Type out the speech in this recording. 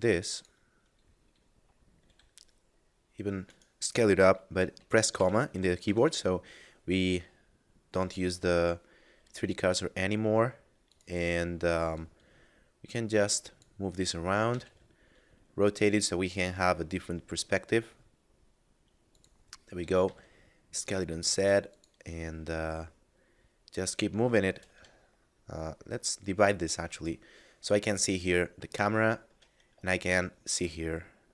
this, even scale it up, but press comma in the keyboard, so we don't use the 3D cursor anymore, and we can just move this around, rotate it so we can have a different perspective. There we go. Scale it on set, and just keep moving it. Let's divide this actually, so I can see here the camera, and I can see here